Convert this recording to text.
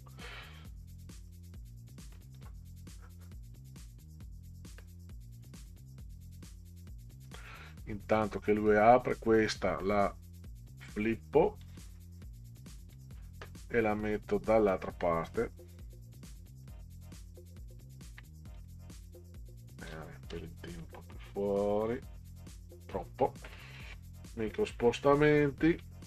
Intanto che lui apre questa, la flippo e la metto dall'altra parte. Un po' più fuori, troppo. Micro spostamenti,